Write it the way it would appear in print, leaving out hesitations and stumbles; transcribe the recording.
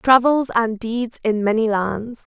Travels and Deeds in Many Lands.